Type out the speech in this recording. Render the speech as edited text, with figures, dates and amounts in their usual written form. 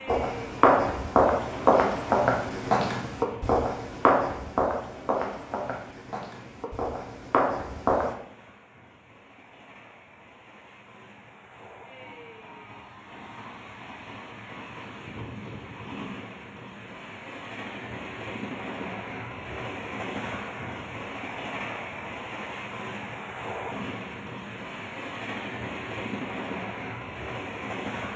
(no speech)